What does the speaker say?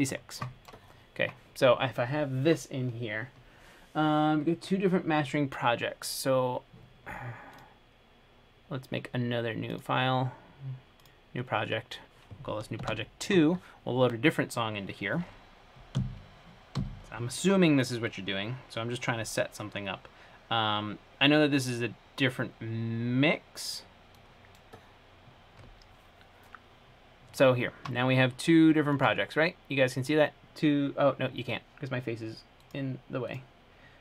D6. Okay, so if I have this in here, we got 2 different mastering projects. So let's make another new file, new project. We'll call this new project 2. We'll load a different song into here. So I'm assuming this is what you're doing. So I'm just trying to set something up. I know that this is a different mix. So here, now we have 2 different projects, right? You guys can see that? Oh, no, you can't, because my face is in the way.